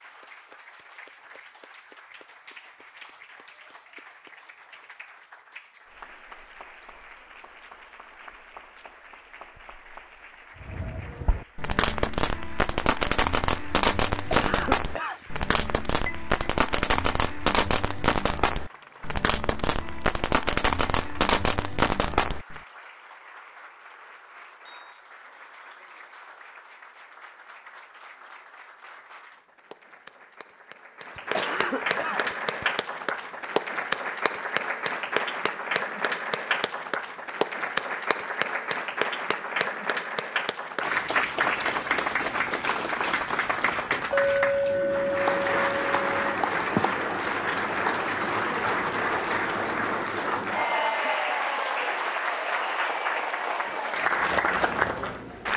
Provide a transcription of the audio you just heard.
(no speech)